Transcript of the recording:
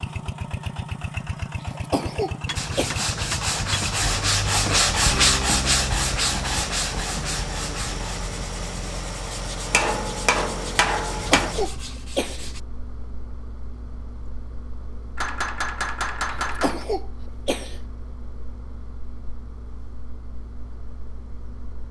(no speech)